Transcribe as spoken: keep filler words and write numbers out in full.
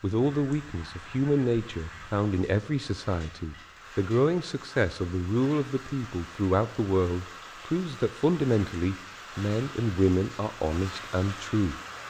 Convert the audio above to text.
With all the weakness of human nature found in every society, the growing success of the rule of the people throughout the world proves that fundamentally men and women are honest and true.